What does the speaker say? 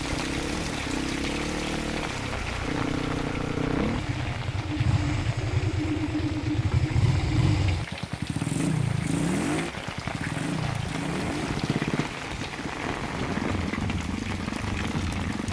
(no speech)